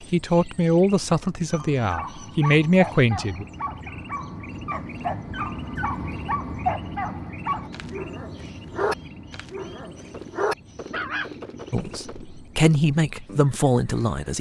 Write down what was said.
He taught me all the subtleties of the art. He made me acquainted. Can he make them fall into line as